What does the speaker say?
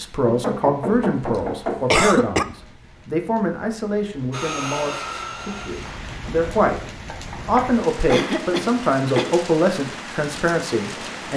pearls are called virgin pearls, or paragons. They form an isolation within the mollusk's tissue. They're white, often opaque, but sometimes of opalescent transparency,